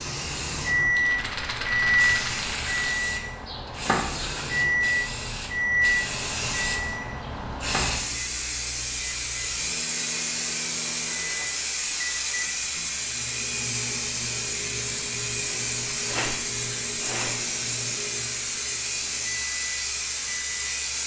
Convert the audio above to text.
(no speech)